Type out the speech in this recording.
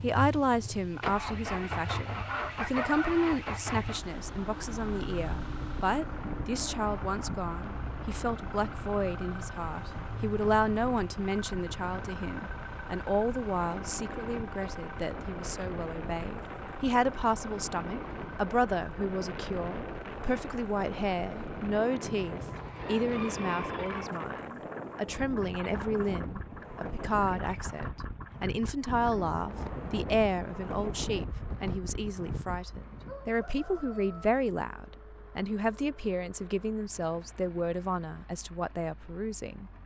He idolised him after his own fashion, with an accompaniment of snappishness and boxes on the ear; but, this child once gone, he felt a black void in his heart. He would allow no one to mention the child to him, and all the while secretly regretted that he was so well obeyed. He had a passable stomach, a brother who was a cure, perfectly white hair, no teeth, either in his mouth or his mind, a trembling in every limb, a Picard accent, an infantile laugh, the air of an old sheep, and he was easily frightened. There are people who read very loud, and who have the appearance of giving themselves their word of honour as to what they are perusing.